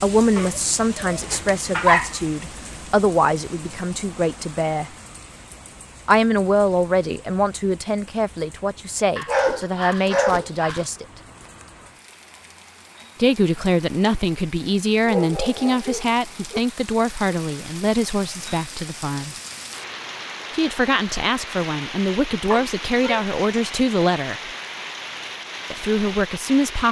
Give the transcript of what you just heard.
A woman must sometimes express her gratitude, otherwise it would become too great to bear. I am in a whirl already, and want to attend carefully to what you say, so that I may try to digest it. Daegu declared that nothing could be easier, and then taking off his hat, he thanked the dwarf heartily and led his horses back to the farm. He had forgotten to ask for one, and the wicked dwarves had carried out her orders to the letter. Through her work as soon as possible,